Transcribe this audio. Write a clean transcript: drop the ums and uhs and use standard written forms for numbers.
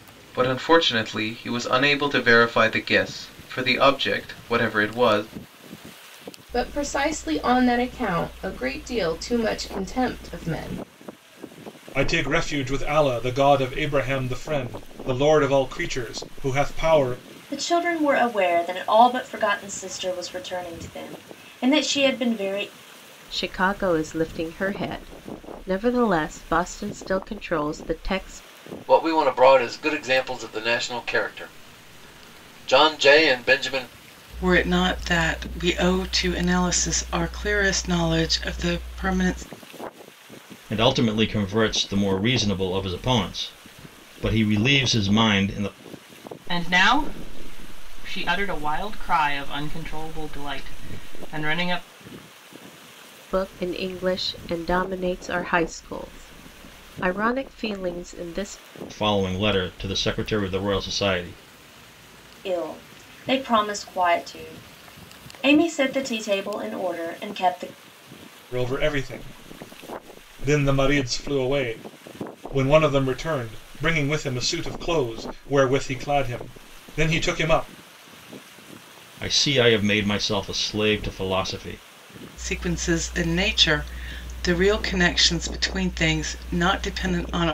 But unfortunately he was unable to verify the guess, for the object, whatever it was. But precisely on that account, a great deal too much contempt of men. I take refuge with Allah, the God of Abraham the Friend, the Lord of all creatures, who hath power. The children were aware that an all but forgotten sister was returning to them, and that she had been very... Chicago is lifting her head. Nevertheless, Boston still controls the text. What we want abroad is good examples of the national character. John Jay and Benjamin. Were it not that we owe to analysis our clearest knowledge of the permanence, and ultimately converts the more reasonable of his opponents, but he relieves his mind in the... And now? She uttered a wild cry of uncontrollable delight, and running up book in English and dominates our high schools. Ironic feelings in this following letter to the Secretary of the Royal Society. Ill. They promised quietude. Amy set the tea table in order and kept the... over everything. Then the Marids flew away, when one of them returned, bringing with him a suit of clothes, wherewith he clad him. Then he took him up. I see I have made myself a slave to philosophy. Sequences in nature, the real connections between things not dependent on